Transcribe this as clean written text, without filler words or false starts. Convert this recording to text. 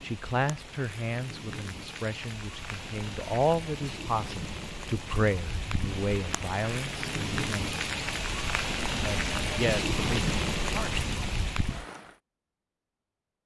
She clasped her hands with an expression which contained all that is possible to prayer in the way of violence and revenge. And yet,